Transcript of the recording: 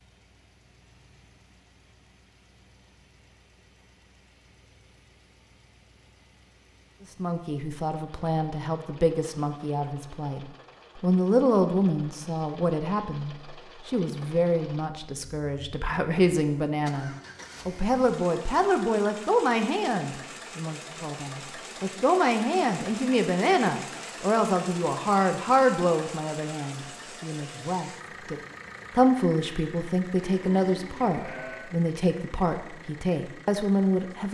This monkey who thought of a plan to help the biggest monkey out of his plight. When the little old woman saw what had happened, she was very much discouraged about raising Banana. "Oh, peddler boy, let go my hand," the monkey called out. "Let go my hand and give me a banana, or else I'll give you a hard blow with my other hand. You make it whack." Some foolish people think they take another's part when they take the part he takes. This woman would have